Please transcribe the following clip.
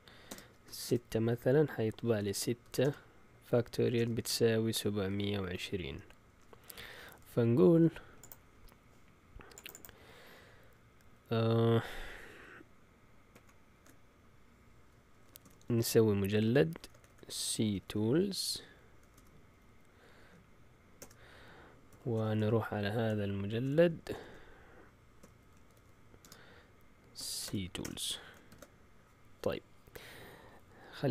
6 مثلا حيطبع لي 6 فاكتوريال بتساوي 720. فنقول نسوي مجلد ctools ونروح على هذا المجلد ctools. طيب